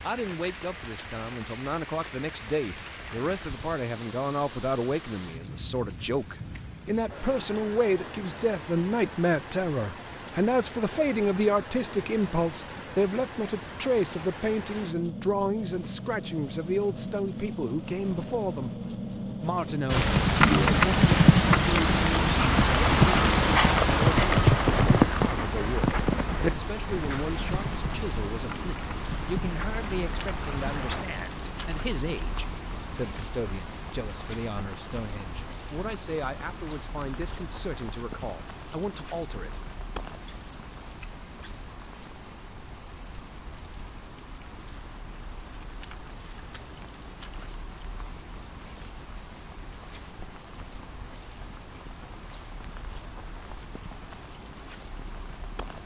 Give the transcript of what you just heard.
I didn't wake up this time until 9 o'clock the next day. The rest of the party having gone off without awakening me as a sort of joke. In that personal way that gives death a nightmare terror. And as for the fading of the artistic impulse, they have left not a trace of the paintings and drawings and scratchings of the old stone people who came before them. Martineau. Especially when one's sharpest chisel was a flint. You can hardly expect him to understand, at his age, said the custodian, jealous for the honor of Stonehenge. What I say I afterwards find disconcerting to recall. I want to alter it.